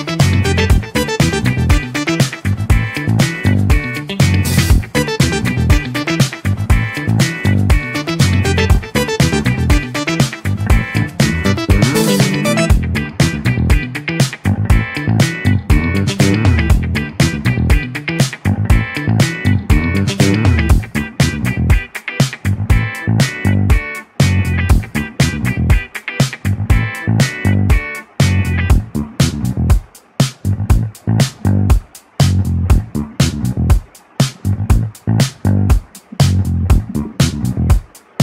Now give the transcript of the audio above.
(no speech)